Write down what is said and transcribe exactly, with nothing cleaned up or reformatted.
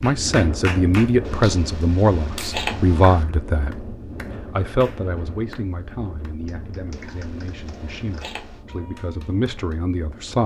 My sense of the immediate presence of the Morlocks revived at that. I felt that I was wasting my time in the academic examination of machinery, partially because of the mystery on the other side.